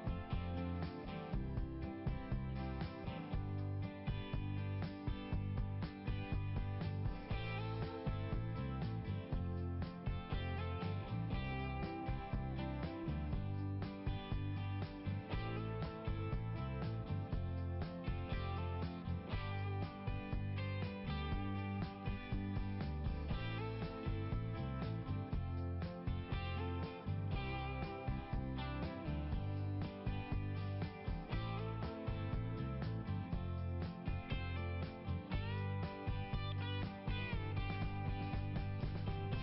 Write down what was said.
(no speech)